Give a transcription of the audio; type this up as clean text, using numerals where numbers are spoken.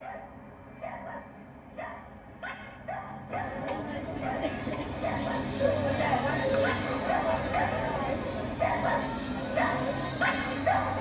(no speech)